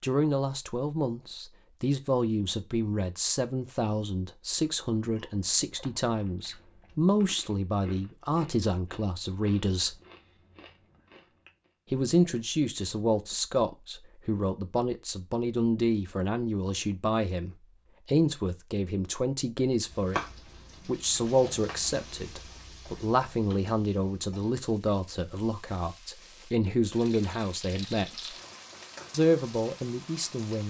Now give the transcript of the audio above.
During the last 12 months, these volumes have been read 7,660 times, mostly by the artisan class of readers. He was introduced to Sir Walter Scott, who wrote The Bonnets of Bonnie Dundee for an annual issued by him. Ainsworth gave him 20 guineas for it, which Sir Walter accepted, but laughingly handed over to the little daughter of Lockhart, in whose London house they had met. Observable in the Eastern Wing